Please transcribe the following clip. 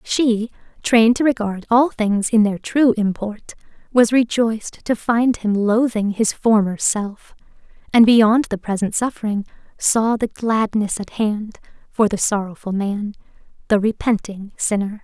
She, trained to regard all things in their true import, was rejoiced to find him loathing his former self, and beyond the present suffering saw the gladness at hand for the sorrowful man, the repenting sinner.